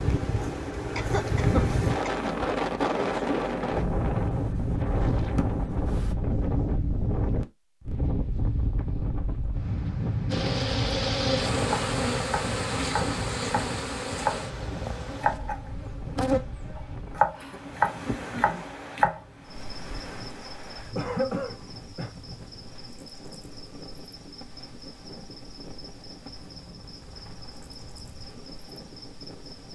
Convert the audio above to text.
(no speech)